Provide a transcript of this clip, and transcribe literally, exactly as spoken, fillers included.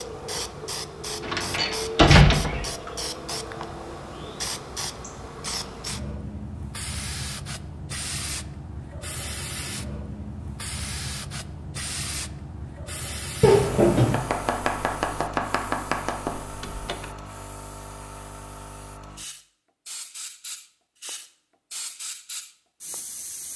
(no speech)